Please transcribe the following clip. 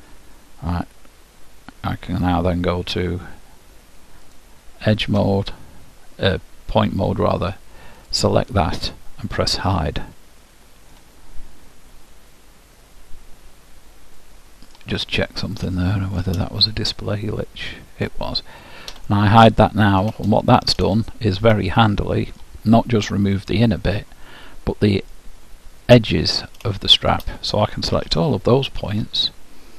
Right, I can now then go to edge mode, point mode rather, select that and press hide. Just check something there, whether that was a display glitch. It was. And I hide that now, and what that's done is very handily not just remove the inner bit but the edges of the strap, so I can select all of those points